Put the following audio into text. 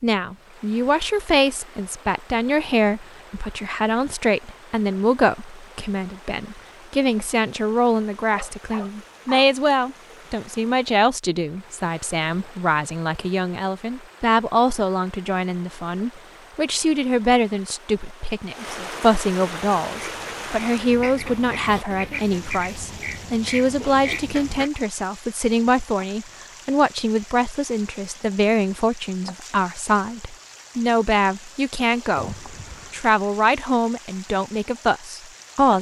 Now, you wash your face and spat down your hair and put your hat on straight, and then we'll go, commanded Ben, giving Sanch a roll in the grass to clean. May as well. Don't see much else to do, sighed Sam, rising like a young elephant. Bab also longed to join in the fun, which suited her better than stupid picnics or fussing over dolls. But her heroes would not have her at any price, and she was obliged to content herself with sitting by Thorny and watching with breathless interest the varying fortunes of our side. No, Bab, you can't go. Travel right home and don't make a fuss.